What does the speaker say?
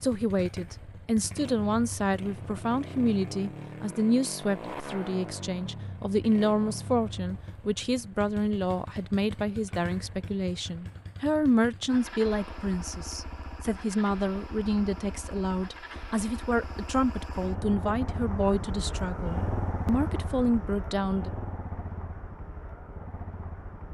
So he waited, and stood on one side with profound humility as the news swept through the exchange of the enormous fortune which his brother-in-law had made by his daring speculation. "Her merchants be like princes," said his mother, reading the text aloud, as if it were a trumpet call to invite her boy to the struggle. The market falling brought down the